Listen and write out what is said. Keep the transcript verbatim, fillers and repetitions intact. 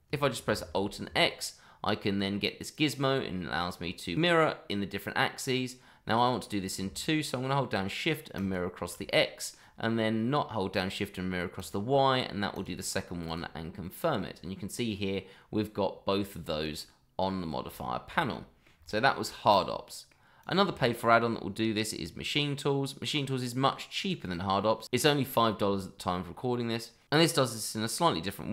If I just press Alt and X, I can then get this gizmo and it allows me to mirror in the different axes. Now I want to do this in two, so I'm going to hold down Shift and mirror across the X, and then not hold down Shift and mirror across the Y, and that will do the second one and confirm it. And you can see here we've got both of those on the modifier panel. So that was HardOps. Another paid for add-on that will do this is Machine Tools. Machine Tools is much cheaper than HardOps. It's only five dollars at the time of recording this, and this does this in a slightly different